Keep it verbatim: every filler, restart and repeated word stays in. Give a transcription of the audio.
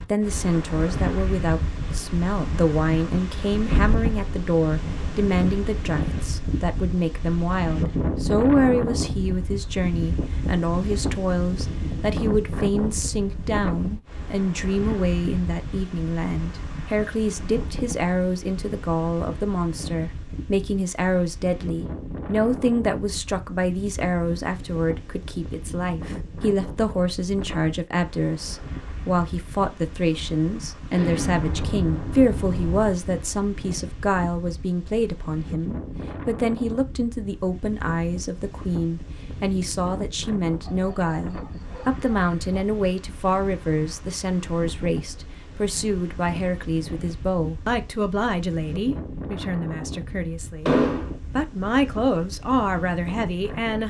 Then the centaurs that were without smelled the wine and came hammering at the door, demanding the draughts that would make them wild. So weary was he with his journey and all his toils that he would fain sink down and dream away in that evening land. Heracles dipped his arrows into the gall of the monster, making his arrows deadly. No thing that was struck by these arrows afterward could keep its life. He left the horses in charge of Abderus, while he fought the Thracians and their savage king. Fearful he was that some piece of guile was being played upon him, but then he looked into the open eyes of the queen, and he saw that she meant no guile. Up the mountain and away to far rivers the centaurs raced, pursued by Heracles with his bow. "Like to oblige, lady," returned the master courteously, "but my clothes are rather heavy, and